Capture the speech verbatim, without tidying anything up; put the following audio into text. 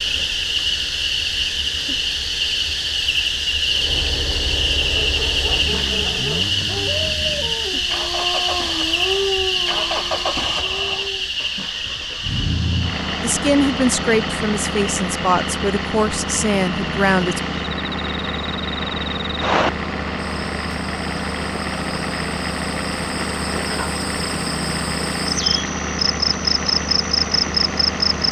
The skin had been scraped from his face in spots where the coarse sand had drowned its...